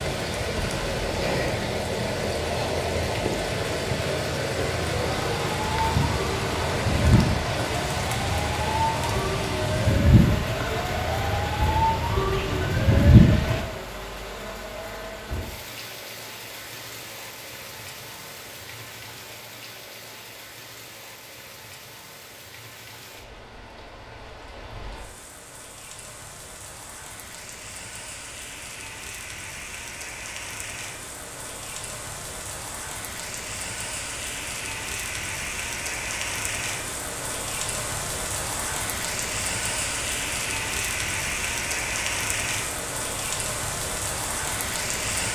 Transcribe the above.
(no speech)